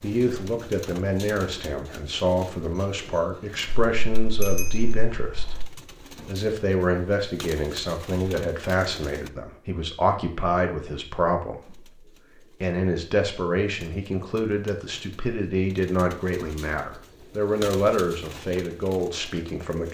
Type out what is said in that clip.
The youth looked at the men nearest him and saw, for the most part, expressions of deep interest, as if they were investigating something that had fascinated them. He was occupied with his problem, and in his desperation he concluded that the stupidity did not greatly matter. There were no letters of faded gold speaking from the